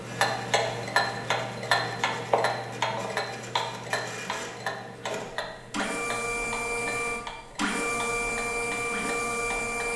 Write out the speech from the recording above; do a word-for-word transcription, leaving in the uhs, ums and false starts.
(no speech)